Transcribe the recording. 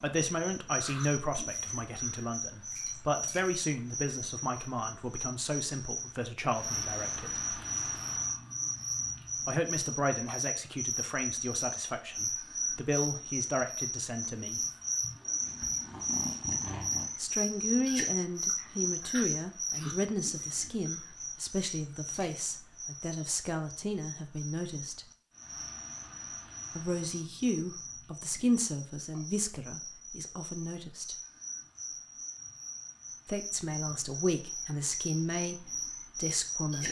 At this moment, I see no prospect of my getting to London, but very soon the business of my command will become so simple that a child may direct it. I hope Mr. Bryden has executed the frames to your satisfaction. The bill he is directed to send to me. Stranguri and hematuria and redness of the skin, especially of the face, like that of scarlatina, have been noticed. A rosy hue of the skin surface and viscera is often noticed. Effects may last a week and the skin may desquamate.